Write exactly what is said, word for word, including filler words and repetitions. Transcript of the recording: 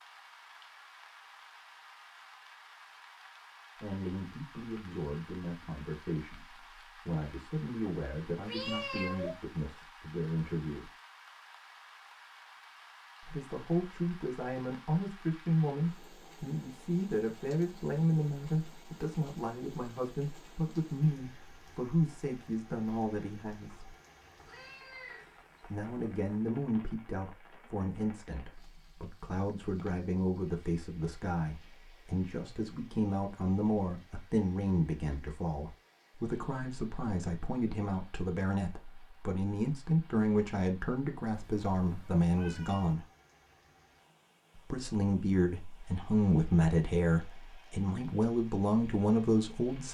and being deeply absorbed in their conversation, when I was suddenly aware that I was not the only witness to their interview. Is the whole truth as I am an honest Christian woman, and you see that if there is blame in the matter, it does not lie with my husband, but with me, for whose sake he has done all that he has. Now and again the moon peeped out for an instant, but clouds were driving over the face of the sky, and just as we came out on the moor, a thin rain began to fall. With a cry of surprise I pointed him out to the baronet, but in the instant during which I had turned to grasp his arm, the man was gone. Bristling beard and hung with matted hair, it might well have belonged to one of those old